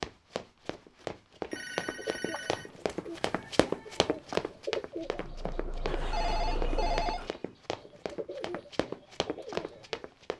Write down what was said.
(no speech)